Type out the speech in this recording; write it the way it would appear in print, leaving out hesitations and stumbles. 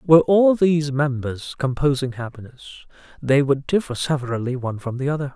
Were all these members composing happiness, they would differ severally one from the other.